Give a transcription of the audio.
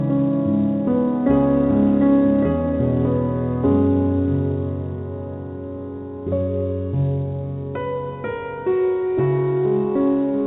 (no speech)